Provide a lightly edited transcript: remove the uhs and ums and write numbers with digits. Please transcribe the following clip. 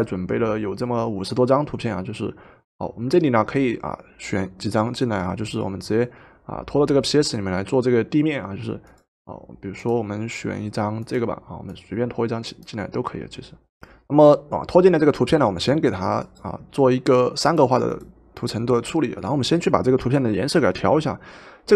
准备了有这么50多张图片啊，就是我们这里呢可以选几张进来啊，就是我们直接拖到这个 PS 里面来做这个地面啊，就是比如说我们选一张这个吧我们随便拖一张进来都可以其实。那么拖进来这个图片呢，我们先给它做一个3格化的图层的处理，然后我们先去把这个图片的颜色给它调一下。